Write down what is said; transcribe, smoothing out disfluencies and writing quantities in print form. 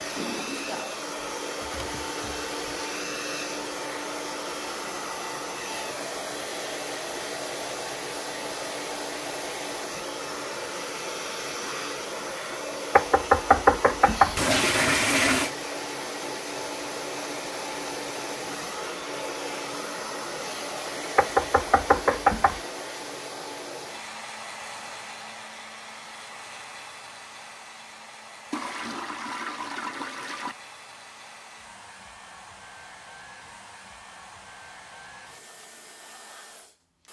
(no speech)